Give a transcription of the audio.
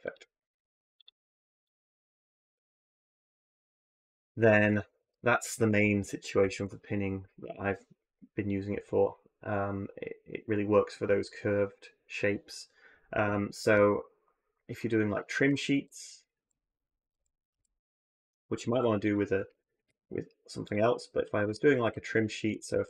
Perfect. Then that's the main situation for pinning that I've been using it for. It really works for those curved shapes. So if you're doing like trim sheets, which you might want to do with something else, but if I was doing like a trim sheet, so if